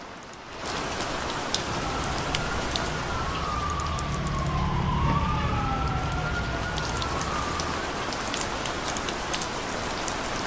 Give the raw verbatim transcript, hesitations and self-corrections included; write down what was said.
(no speech)